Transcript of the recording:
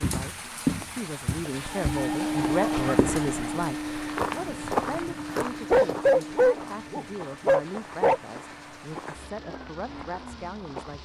He was a leading shareholder and director of the Citizens Life. What a splendid thing to do, and not have to deal with our new franchise with a set of corrupt rapscallions like